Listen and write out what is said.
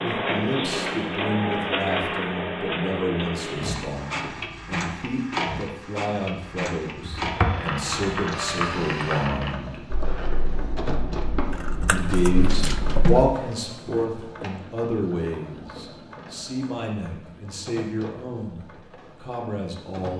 Lips that brim with laughter, but never once respond, and feet that fly on feathers, and serpent circle wand. You gaze, walk henceforth in other ways, see my neck and save your own, comrades all.